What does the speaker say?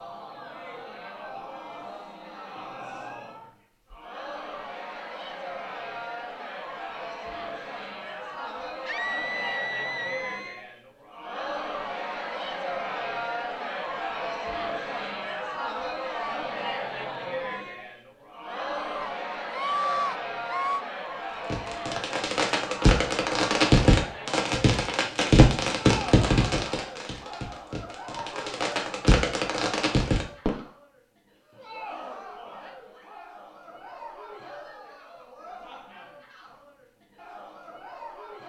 (no speech)